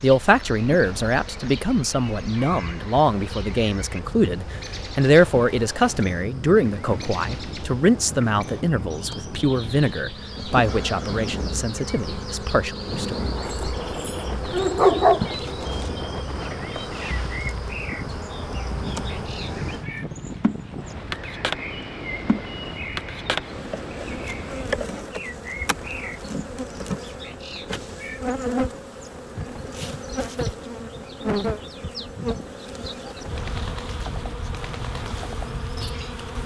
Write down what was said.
The olfactory nerves are apt to become somewhat numbed long before the game is concluded, and therefore it is customary, during the kokwai, to rinse the mouth at intervals with pure vinegar, by which operation the sensitivity is partially restored.